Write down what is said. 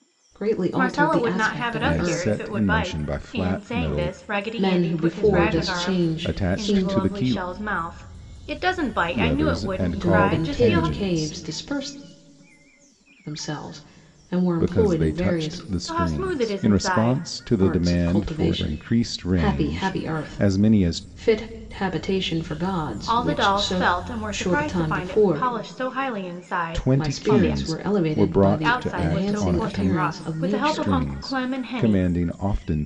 greatly altered the aspect would not have it up here if it would bite. And saying this, Raggedy Andy put his ragged arm attached to the Lovely Shell's mouth. It doesn't bite. I knew it wouldn't. Just feel caves dispersed themselves and were employed in various in response to the demand for increased rain. Happy earth, as many as fit habitation for gods. All the dolls felt and were surprised to find it polished so highly inside. 20 spirits were elevated were brought to act on appearance with the help of Uncle Clem and Henny, commanding often